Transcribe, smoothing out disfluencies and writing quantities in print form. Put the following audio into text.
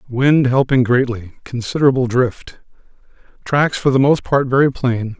Wind helping greatly, considerable drift. Tracks for the most part very plain,